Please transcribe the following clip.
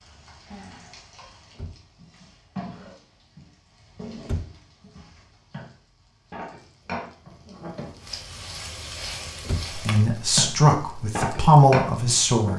And struck with the pommel of his sword.